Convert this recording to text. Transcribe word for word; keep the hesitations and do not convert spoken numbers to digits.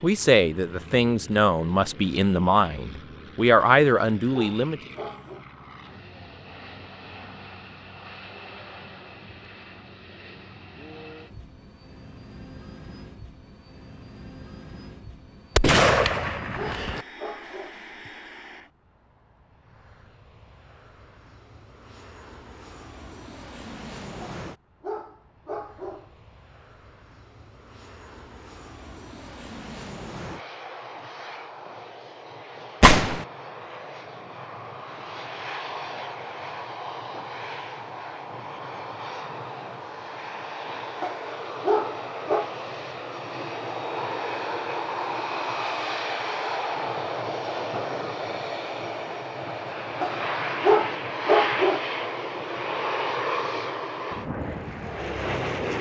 we say that the things known must be in the mind, we are either unduly limited